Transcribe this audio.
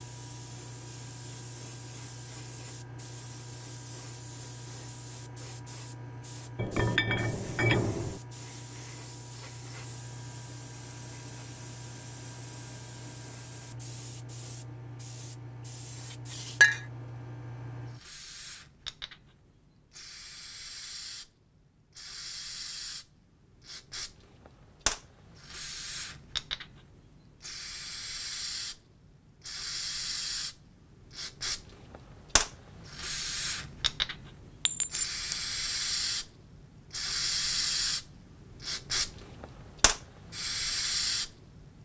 (no speech)